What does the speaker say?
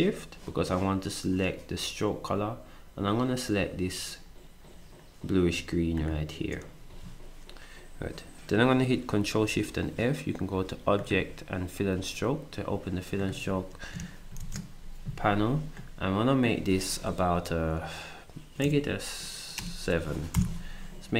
Shift because I want to select the stroke color, and I'm going to select this bluish green right here. Right. Then I'm going to hit Control Shift and F. You can go to Object and Fill and Stroke to open the Fill and Stroke panel. I'm going to make this about make it a 7.